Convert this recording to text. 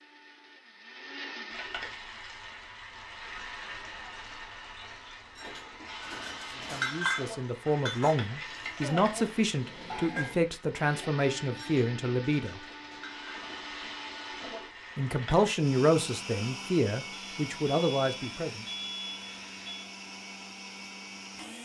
Useless in the form of longing is not sufficient to effect the transformation of fear into libido. In compulsion neurosis, then, fear, which would otherwise be present,